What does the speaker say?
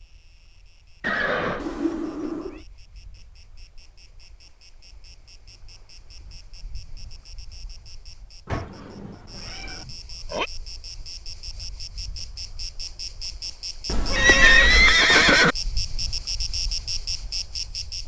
(no speech)